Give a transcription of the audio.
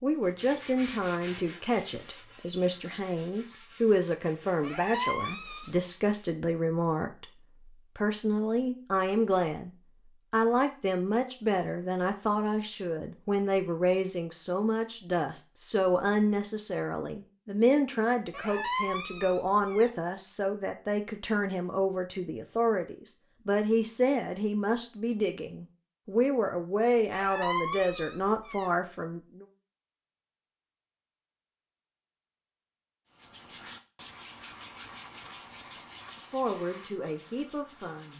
We were just in time to catch it, as Mr. Haynes, who is a confirmed bachelor, disgustedly remarked. Personally, I am glad. I liked them much better than I thought I should when they were raising so much dust so unnecessarily. The men tried to coax him to go on with us so that they could turn him over to the authorities, but he said he must be digging. We were away out on the desert, not far from... forward to a heap of fun.